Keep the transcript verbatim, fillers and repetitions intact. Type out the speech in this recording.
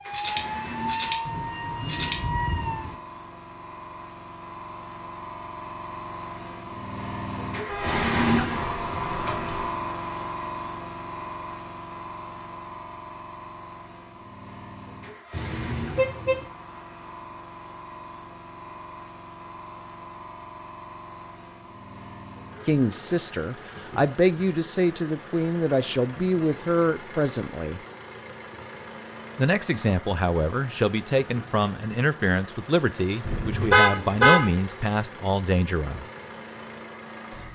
King's sister, I beg you to say to the Queen that I shall be with her presently. The next example, however, shall be taken from an interference with liberty which we have by no means past all danger of.